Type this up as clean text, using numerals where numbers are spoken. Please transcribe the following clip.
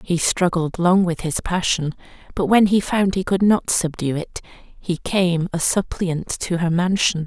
He struggled long with his passion, but when he found he could not subdue it, he came a suppliant to her mansion.